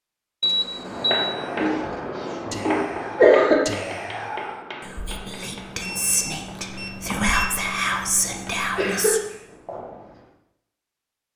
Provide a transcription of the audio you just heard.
leaked and snaked throughout the house and down the street.